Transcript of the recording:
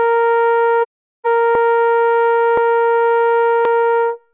(no speech)